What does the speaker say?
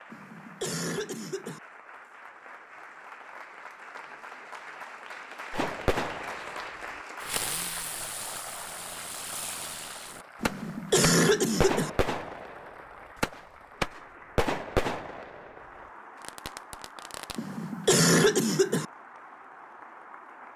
(no speech)